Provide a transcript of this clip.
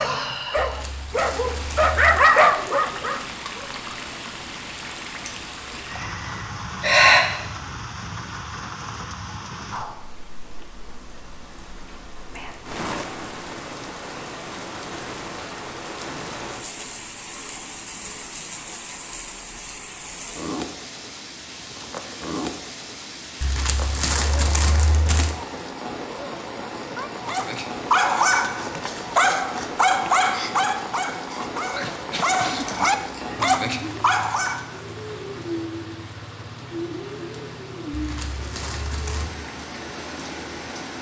(no speech)